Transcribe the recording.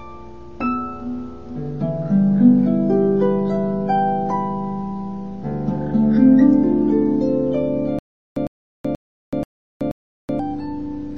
(no speech)